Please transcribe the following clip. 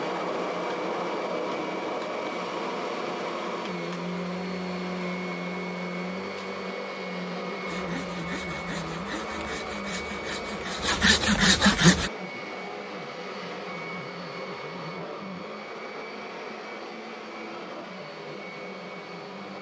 (no speech)